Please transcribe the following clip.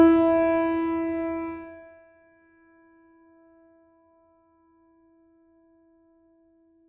(no speech)